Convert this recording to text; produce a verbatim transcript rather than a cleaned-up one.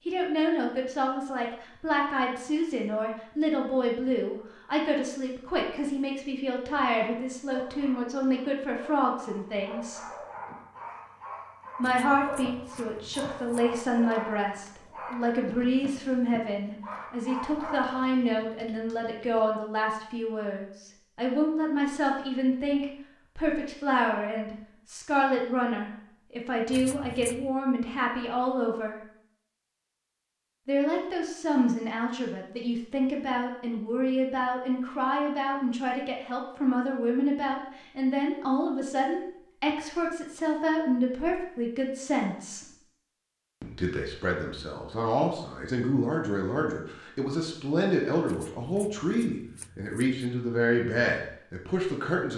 He don't know no good songs like Black-Eyed Susan or Little Boy Blue. I go to sleep quick because he makes me feel tired with his slow tune what's only good for frogs and things. My heart beat so it shook the lace on my breast, like a breeze from heaven, as he took the high note and then let it go on the last few words. I won't let myself even think Perfect Flower and Scarlet Runner. If I do, I get warm and happy all over. They're like those sums in algebra that you think about and worry about and cry about and try to get help from other women about, and then, all of a sudden, X works itself out into perfectly good sense. Did they spread themselves on all sides and grew larger and larger. It was a splendid elder bush, a whole tree, and it reached into the very bed. It pushed the curtains